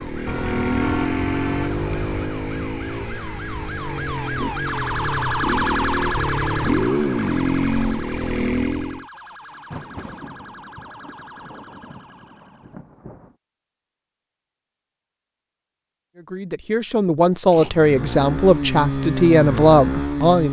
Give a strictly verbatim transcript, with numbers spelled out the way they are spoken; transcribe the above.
Agreed that here's shown the one solitary example of chastity and of love.